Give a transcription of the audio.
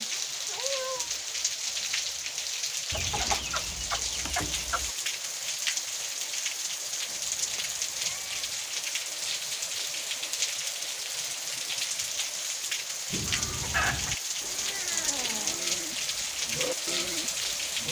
(no speech)